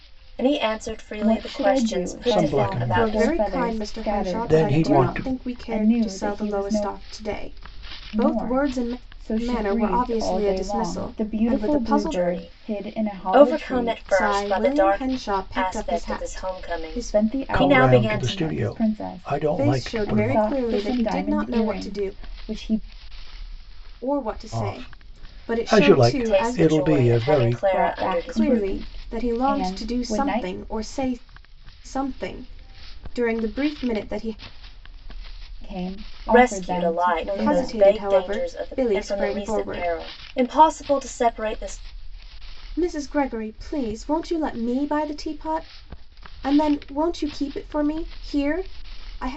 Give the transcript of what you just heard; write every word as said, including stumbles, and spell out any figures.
And he answered freely the questions put to him about his feathers. Very kind, Mister Henshaw, but I do not think we care to sell the Lowestoft today. Both words and manner were obviously a dismissal, and with the puzzled journey, overcome at first by the dark aspect of his homecoming, he now began to studio. I don't like showed very clearly that he did not know what to do, which he or what to say. But it showed like. too, as it'll be a very clearly, that he longed to do something or say something during the brief minute that he came. Rescued alike from those vague dangers of the Billy sprang forward. Peril. Impossible to separate this. Missus Greggory, please, won't you let me buy the teapot? And then, won't you keep it for me, here?